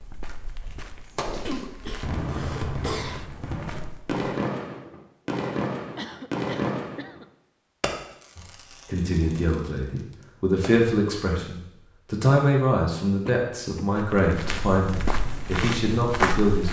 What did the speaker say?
continued the old lady, with a fearful expression, "that I may rise from the depths of my grave to find him, if he should not fulfil his